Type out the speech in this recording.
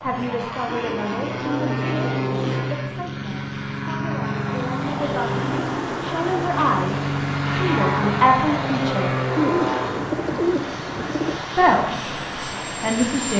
Have you discovered another excitement? Shut her eyes. She knows from every creature. Well, and Mrs.